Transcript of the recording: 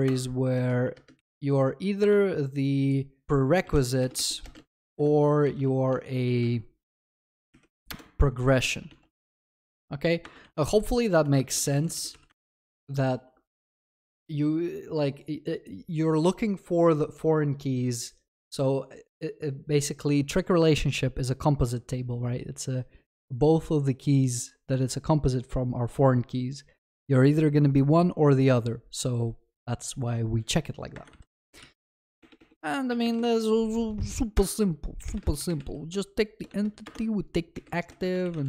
is where you are either the prerequisite or you are a progression. Okay, hopefully that makes sense, that you like you're looking for the foreign keys. So basically trick relationship is a composite table, right? It's both of the keys that it's a composite from are foreign keys. You're either going to be one or the other, so that's why we check it like that. And I mean, that's super simple, super simple. Just take the entity, we take the active, and